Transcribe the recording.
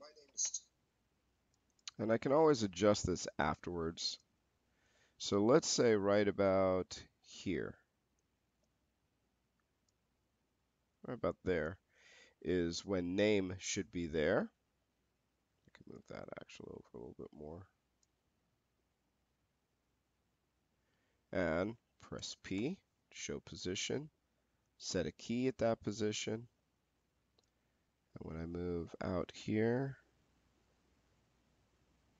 And I can always adjust this afterwards. So let's say right about here, right about there, is when name should be there. I can move that actually over a little bit more. And press P, show position, set a key at that position. And when I move out here,